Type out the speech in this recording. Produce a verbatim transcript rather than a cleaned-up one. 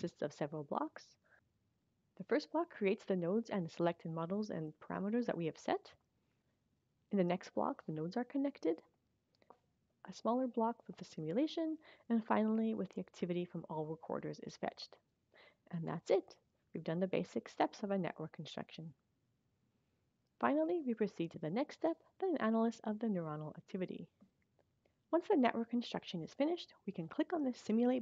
consists of several blocks. The first block creates the nodes and the selected models and parameters that we have set. In the next block, the nodes are connected. A smaller block with the simulation, and finally with the activity from all recorders is fetched. And that's it. We've done the basic steps of a network construction. Finally, we proceed to the next step, the analysis of the neuronal activity. Once the network construction is finished, we can click on the Simulate